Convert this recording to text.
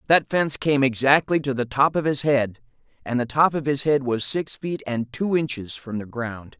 That fence came exactly to the top of his head, and the top of his head was 6 feet and 2 inches from the ground.